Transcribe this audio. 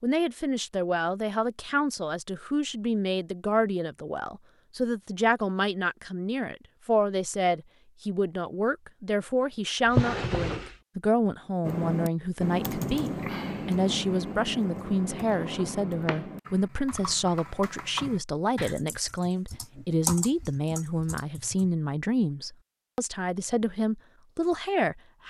When they had finished their well, they held a council as to who should be made the guardian of the well, so that the jackal might not come near it. For, they said, he would not work, therefore he shall not drink. The girl went home, wondering who the knight could be, and as she was brushing the queen's hair, she said to her, when the princess saw the portrait, she was delighted, and exclaimed, "It is indeed the man whom I have seen in my dreams." As he was tied, they said to him, "Little hare,